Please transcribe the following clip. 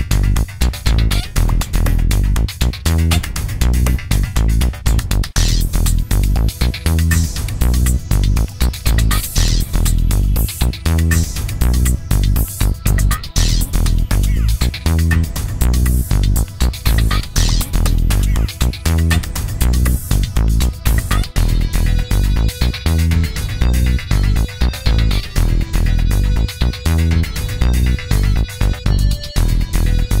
(no speech)